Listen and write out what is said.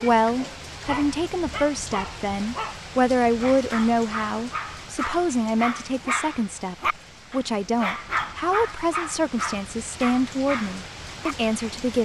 Well, having taken the first step then, whether I would or know how, supposing I meant to take the second step, which I don't, how would present circumstances stand toward me? Answer to be given.